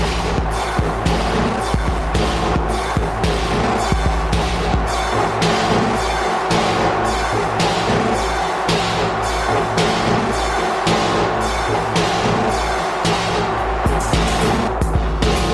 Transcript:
(no speech)